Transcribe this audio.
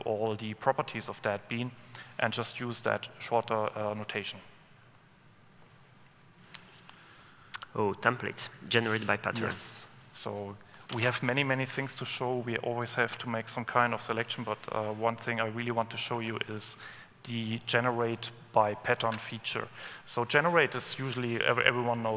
all the properties of that bean and just use that shorter notation. Oh, templates generated by pattern. Yes. So we have many, many things to show. We always have to make some kind of selection, but one thing I really want to show you is the generate by pattern feature. So generate is usually, everyone knows